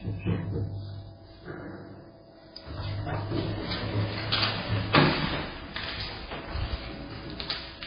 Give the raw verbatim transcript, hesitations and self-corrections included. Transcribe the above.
(no speech)